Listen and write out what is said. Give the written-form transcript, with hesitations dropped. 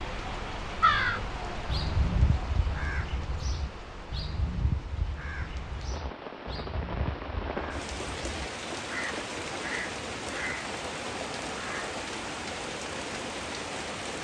(no speech)